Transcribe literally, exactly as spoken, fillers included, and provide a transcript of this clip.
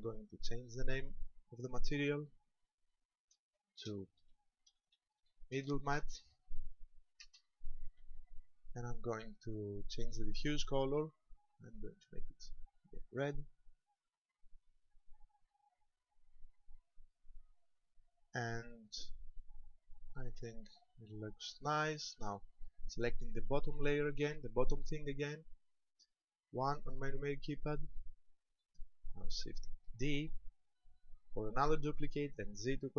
I'm going to change the name of the material to middle matte, and I'm going to change the diffuse color. I'm going to make it red, and I think it looks nice. Now selecting the bottom layer again, the bottom thing again, one on my numeric keypad, now shift D for another duplicate and Z to